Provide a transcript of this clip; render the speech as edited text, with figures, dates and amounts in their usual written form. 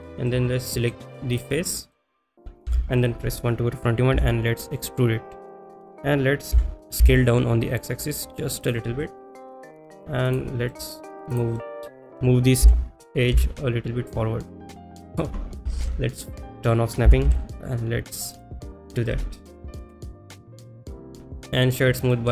and then let's select the face and then press 1 to go to front mode, and let's extrude it, and let's scale down on the x-axis just a little bit, and let's move this edge a little bit forward. Let's turn off snapping and let's do that, and shade smooth by